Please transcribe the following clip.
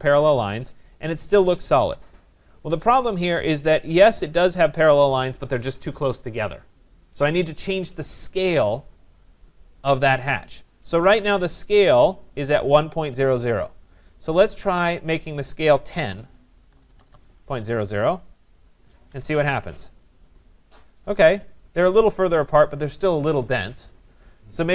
parallel lines, and it still looks solid. Well, the problem here is that, yes, it does have parallel lines, but they're just too close together. So I need to change the scale of that hatch. So right now the scale is at 1.00. So let's try making the scale 10.00 and see what happens. Okay, they're a little further apart, but they're still a little dense.